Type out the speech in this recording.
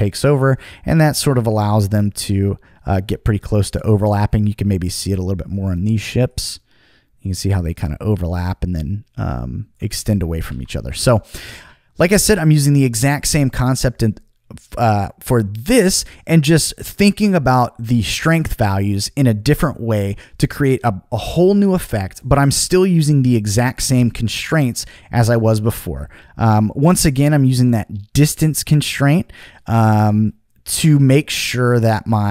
takes over, and that sort of allows them to get pretty close to overlapping. You can maybe see it a little bit more on these ships. You can see how they kind of overlap and then extend away from each other. So like I said, I'm using the exact same concept for this, and just thinking about the strength values in a different way to create a whole new effect, but I'm still using the exact same constraints as I was before. Once again, I'm using that distance constraint to make sure that my